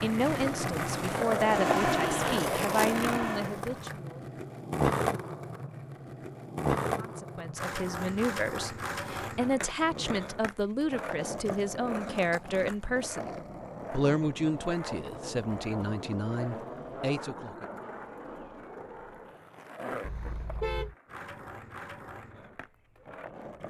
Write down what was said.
In no instance before that of which I speak have I known the habitual consequence of his maneuvers, an attachment of the ludicrous to his own character and person. Palermo, June 20th, 1799, 8 o'clock.